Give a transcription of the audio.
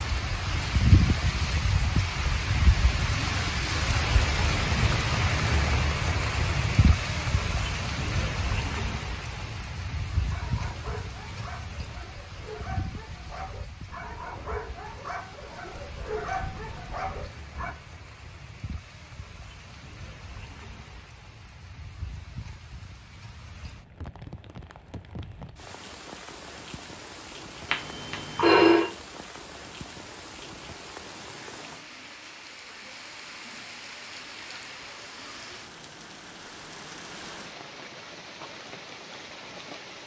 (no speech)